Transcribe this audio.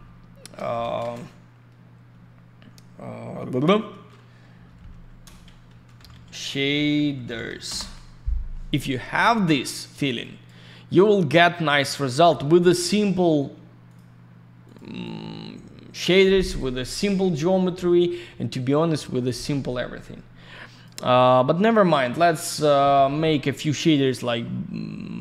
shaders. If you have this feeling, you will get nice result with the simple shaders, with a simple geometry, and to be honest, with a simple everything. But never mind, let's make a few shaders like